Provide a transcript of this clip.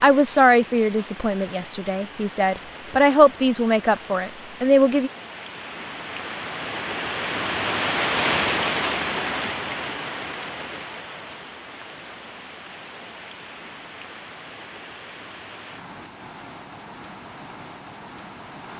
"I was sorry for your disappointment yesterday," he said, "but I hope these will make up for it, and they will give you..."